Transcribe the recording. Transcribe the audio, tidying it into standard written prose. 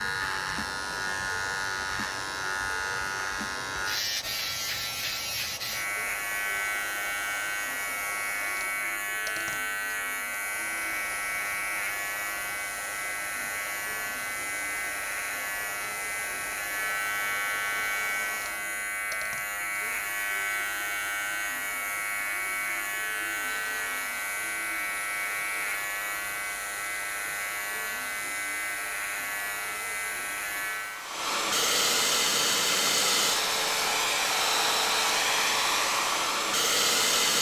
(no speech)